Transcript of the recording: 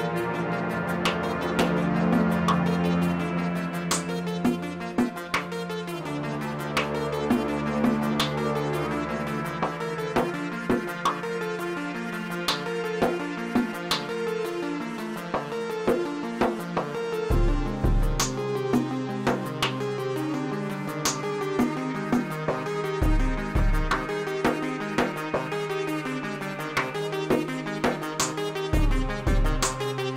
(no speech)